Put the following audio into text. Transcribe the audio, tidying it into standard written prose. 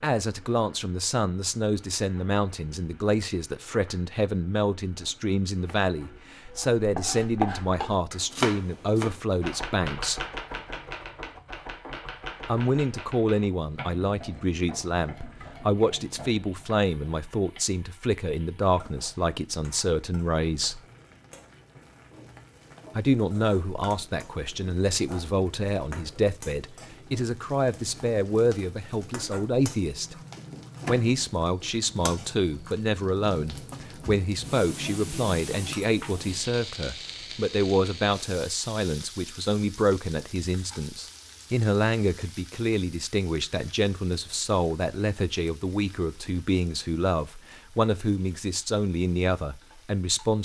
as, at a glance from the sun, the snows descend the mountains and the glaciers that threatened heaven melt into streams in the valley, so there descended into my heart a stream that overflowed its banks. Unwilling to call anyone, I lighted Brigitte's lamp. I watched its feeble flame and my thoughts seemed to flicker in the darkness like its uncertain rays. I do not know who asked that question unless it was Voltaire on his deathbed. It is a cry of despair worthy of a helpless old atheist. When he smiled, she smiled too, but never alone. When he spoke, she replied, and she ate what he served her, but there was about her a silence which was only broken at his instance. In her languor could be clearly distinguished that gentleness of soul, that lethargy of the weaker of two beings who love, one of whom exists only in the other, and responds